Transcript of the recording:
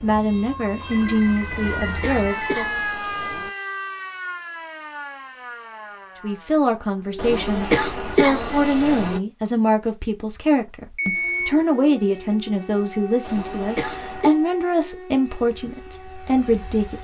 Madam Necker ingeniously observes that we fill our conversation serve ordinarily as a mark of people's character, turn away the attention of those who listen to us, and render us importunate and ridiculous.